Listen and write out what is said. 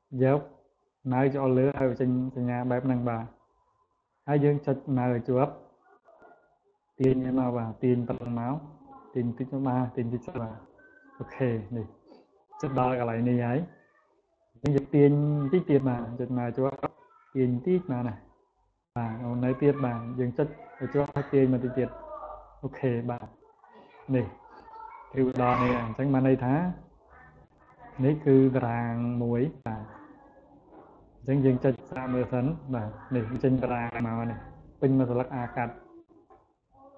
dốc nơi cho lứa ở trên nhà bếp năng bà ai dương chặt nơi chuột tiền như nào và tiền vật máu tiền tích ma tiền tích bà ok này chất đo cả lại này ấy nhưng dịch tiền tích tiền mà chặt nơi chuột tiền tích mà này và nơi tiền bà dương chất chuột tiền mà tiền ok bà này theo đo này chẳng mà này tháនេះគឺតារាងមួយបាទអញ្ចឹងយើងចុចសាកមើលសិនបាទនេះចេញតារាងមកនេះពេញមកស្លឹកអាកាត់